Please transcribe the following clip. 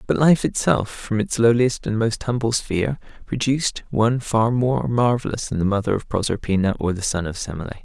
But life itself, from its lowliest and most humble sphere, produced one far more marvellous than the mother of Proserpina or the son of Semele.